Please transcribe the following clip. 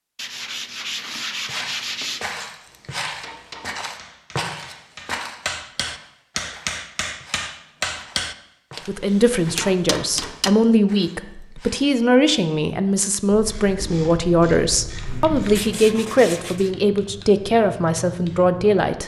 With indifferent strangers. I'm only weak, but he is nourishing me and Mrs. Mills brings me what he orders. Probably he gave me credit for being able to take care of myself in broad daylight.